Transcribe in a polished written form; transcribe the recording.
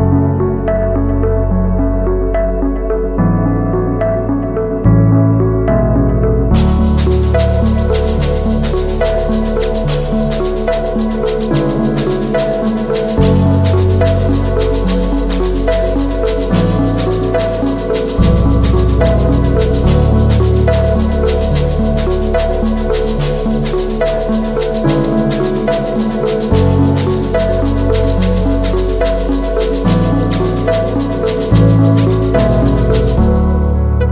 (no speech)